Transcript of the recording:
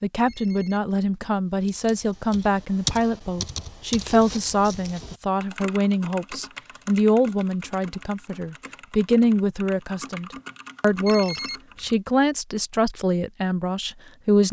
The captain would not let him come, but he says he'll come back in the pilot boat. She fell to sobbing at the thought of her waning hopes, and the old woman tried to comfort her, beginning with her accustomed hard world. She glanced distrustfully at Ambrosch, who was